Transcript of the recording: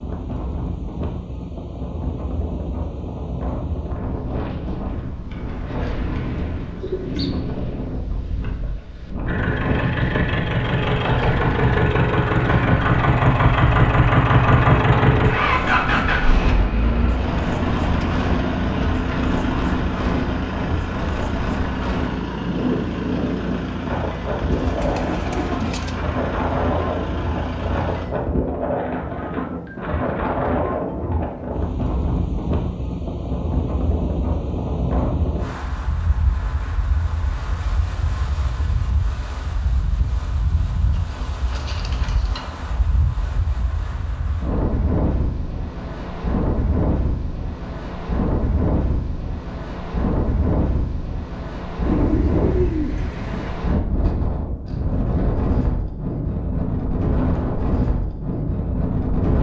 (no speech)